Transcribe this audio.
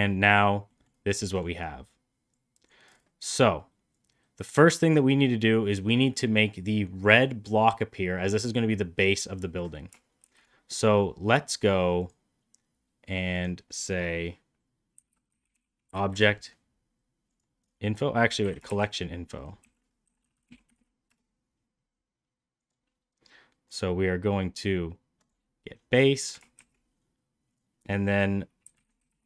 And now this is what we have. So the first thing that we need to do is we need to make the red block appear, as this is going to be the base of the building. So let's go and say object info. Actually, wait, collection info. So we are going to get base, and then